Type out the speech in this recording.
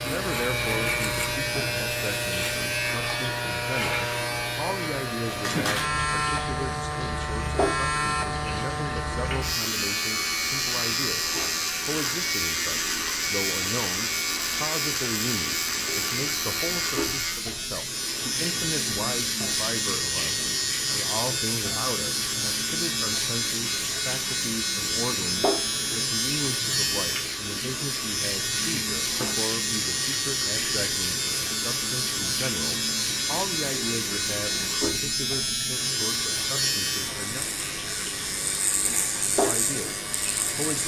Whatever therefore is the secret expectation, substance in general, all the ideas with that particular distinct sorts of substances are nothing but several combinations of simple ideas, coexisting in such, though unknown, causal union, which makes the whole substance of itself, the infinite wide contriver of us, and all things about us, has fitted our senses, faculties, and organs to the conveniences of life, and the business we have to do here, therefore be the secret abstract nature of substance in general. All the ideas we have in particular distinct sorts of substances are nothing. Ideas.